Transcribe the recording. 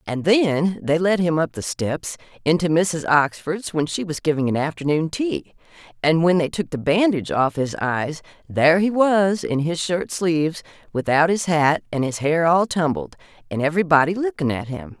And then they led him up the steps into Mrs. Oxford's when she was giving an afternoon tea. And when they took the bandage off his eyes, there he was in his shirt sleeves, without his hat and his hair all tumbled, and everybody looking at him.